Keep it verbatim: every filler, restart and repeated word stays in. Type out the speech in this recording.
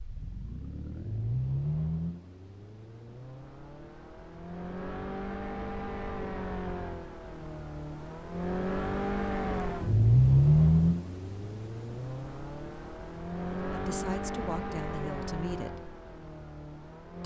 decides to walk down the hill to meet it.